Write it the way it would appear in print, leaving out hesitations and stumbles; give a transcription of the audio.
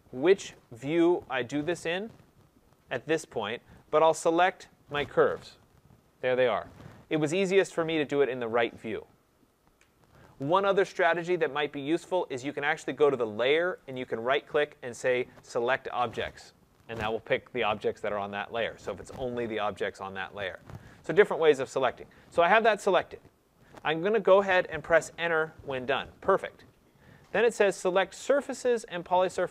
which view I do this in at this point, but I'll select my curves. There they are. It was easiest for me to do it in the right view. One other strategy that might be useful is you can actually go to the layer and you can right-click and say select objects, and that will pick the objects that are on that layer. So if it's only the objects on that layer. So different ways of selecting. So I have that selected. I'm going to go ahead and press Enter when done. Perfect. Then it says select surfaces and